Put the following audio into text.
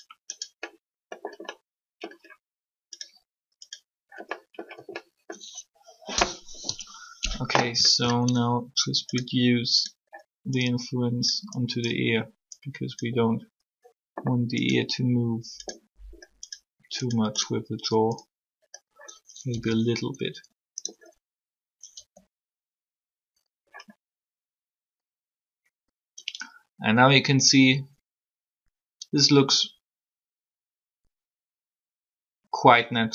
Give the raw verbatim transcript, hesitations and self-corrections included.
Okay, so now just reduce the influence onto the ear, because we don't want the ear to move too much with the jaw, maybe a little bit. And now you can see this looks quite natural.